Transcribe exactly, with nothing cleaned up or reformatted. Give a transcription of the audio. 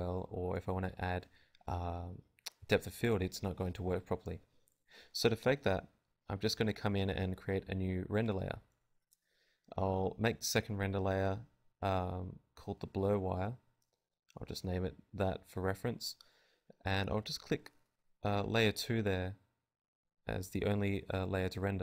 well, or if I want to add uh, depth of field, it's not going to work properly. So to fake that, I'm just going to come in and create a new render layer. I'll make the second render layer um, called the blur wire. I'll just name it that for reference, and I'll just click uh, layer two there as the only uh, layer to render.